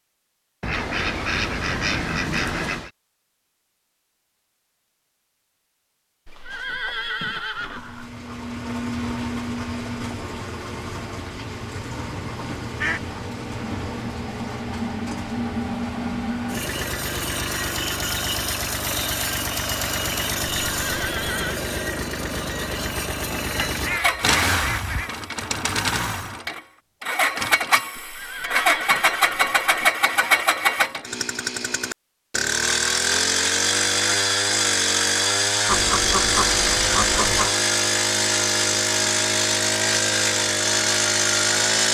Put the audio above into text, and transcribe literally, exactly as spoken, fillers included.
(no speech)